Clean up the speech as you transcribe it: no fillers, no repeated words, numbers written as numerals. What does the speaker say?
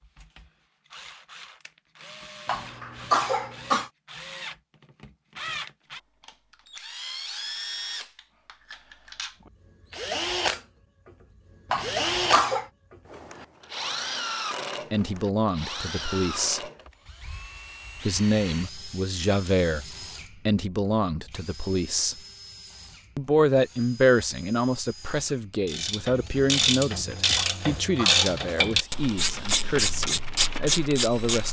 And he belonged to the police. His name was Javert, and he belonged to the police. He bore that embarrassing and almost oppressive gaze without appearing to notice it. He treated Javert with ease and courtesy, as he did all the rest